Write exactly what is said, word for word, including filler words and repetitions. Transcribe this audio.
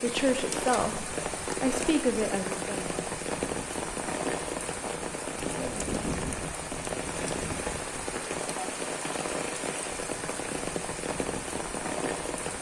The church itself, I speak of it as a thing.